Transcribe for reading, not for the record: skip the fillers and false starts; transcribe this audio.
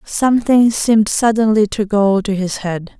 Something seemed suddenly to go to his head.